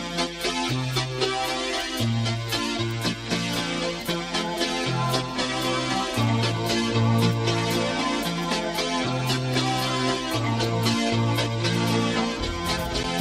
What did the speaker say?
(no speech)